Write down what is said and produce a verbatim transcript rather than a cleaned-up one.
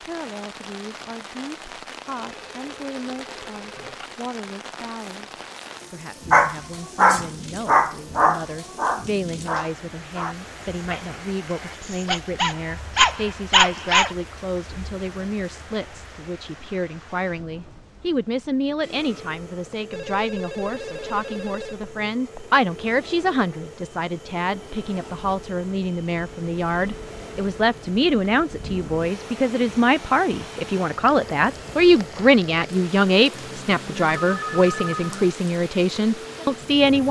Parallel to these are deep, hot, and for the most part, waterless valleys. Perhaps you would have one son and know, breathed the mother, veiling her eyes with her hand, that he might not read what was plainly written there. Stacy's eyes gradually closed until they were mere slits, through which he peered inquiringly. He would miss a meal at any time for the sake of driving a horse or talking horse with a friend. I don't care if she's a hundred, decided Tad, picking up the halter and leading the mare from the yard. It was left to me to announce it to you boys, because it is my party, if you want to call it that. What are you grinning at, you young ape? Snapped the driver, voicing his increasing irritation. Don't see anyone.